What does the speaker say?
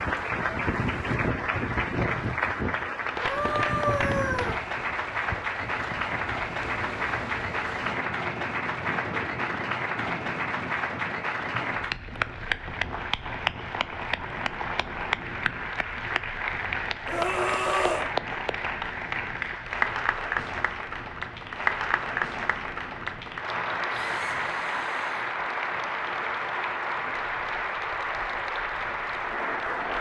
(no speech)